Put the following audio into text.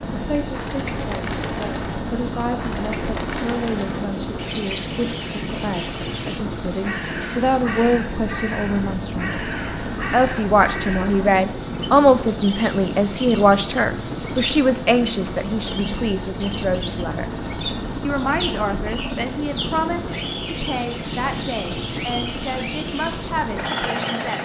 Space was difficult, but aside from an effort to throw away the friendship she would accept back at his bidding, without a word of question or remonstrance. Elsie watched him while he read, almost as intently as he had watched her, for she was anxious that he should be pleased with Miss Rose's letter. He reminded Arthur that he had promised to pay that day, and said Dick must have it before she left.